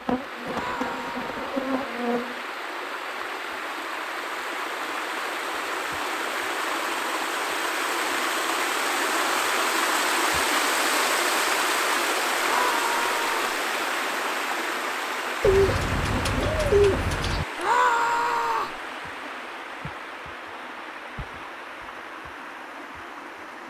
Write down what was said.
(no speech)